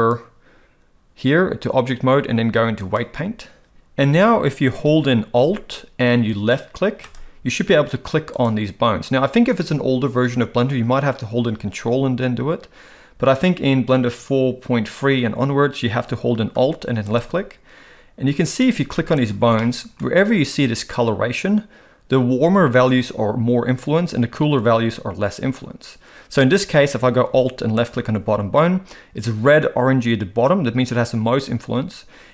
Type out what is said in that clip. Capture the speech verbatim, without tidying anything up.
here to object mode and then go into white paint. And now if you hold in Alt and you left click, you should be able to click on these bones. Now I think if it's an older version of Blender, you might have to hold in Control and then do it. But I think in Blender four point three and onwards, you have to hold in Alt and then left click. And you can see if you click on these bones, wherever you see this coloration, the warmer values are more influence and the cooler values are less influence. So in this case, if I go Alt and left click on the bottom bone, it's red orangey at the bottom. That means it has the most influence.